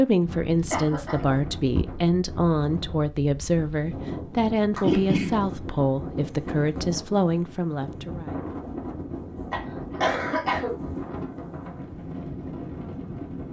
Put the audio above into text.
Assuming, for instance, the bar to be end-on toward the observer, that end will be a south pole if the current is flowing from left to right.